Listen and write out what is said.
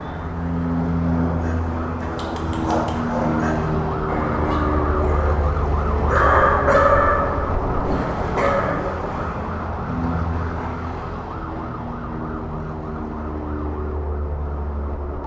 (no speech)